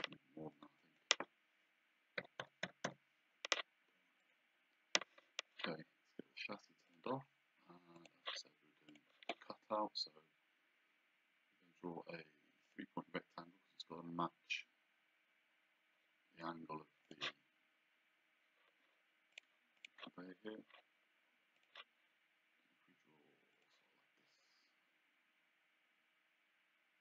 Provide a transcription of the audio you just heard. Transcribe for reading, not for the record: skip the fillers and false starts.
More nothing. Okay, let's get the chassis turned off. And as I said, we're doing a cutout, so we're going to draw a 3-point rectangle because it's got to match the angle of the conveyor here. If we draw sort of like this,